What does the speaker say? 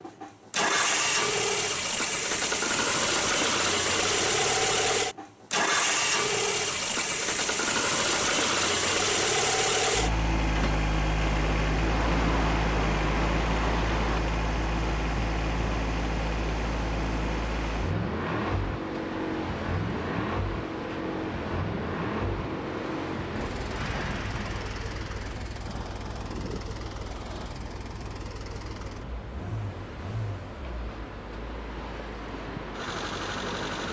(no speech)